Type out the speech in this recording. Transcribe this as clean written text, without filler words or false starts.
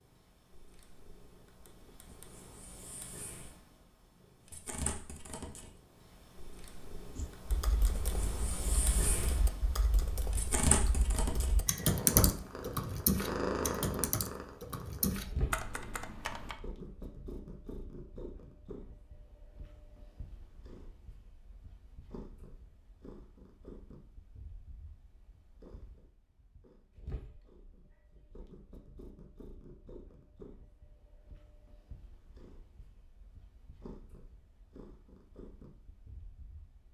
(no speech)